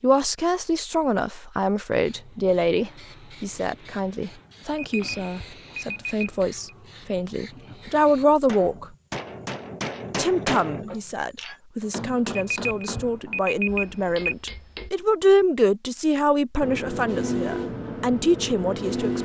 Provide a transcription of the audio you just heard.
"You are scarcely strong enough, I am afraid, dear lady," he said kindly. "Thank you, sir," said the faint voice, faintly, "but I would rather walk." "Tim, come," he said, with his countenance still distorted by inward merriment. "It will do him good to see how we punish offenders here, and teach him what he is to expect.